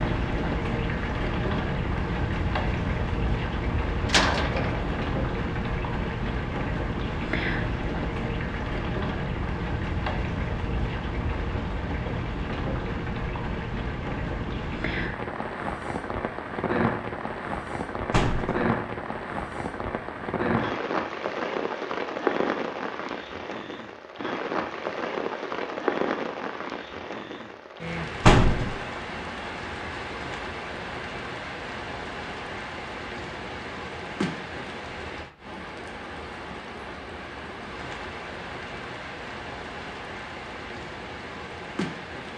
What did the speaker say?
(no speech)